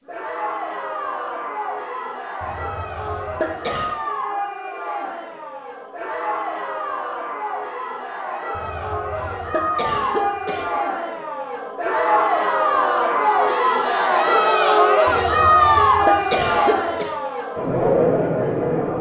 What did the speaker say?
(no speech)